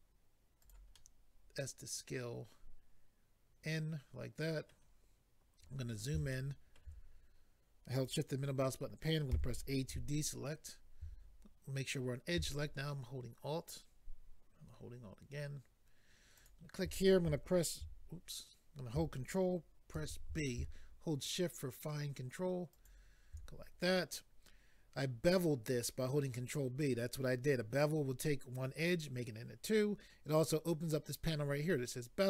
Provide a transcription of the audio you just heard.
S to scale in like that. I'm going to zoom in. I held shift and middle mouse button to pan. I'm going to press A to deselect. Make sure we're on edge select. Now I'm holding Alt. I'm holding Alt again. Click here. I'm going to press, oops, I'm going to hold Control, press B, hold Shift for fine control. Go like that. I beveled this by holding Control B. That's what I did. A bevel will take one edge, make it into two. It also opens up this panel right here that says bevel.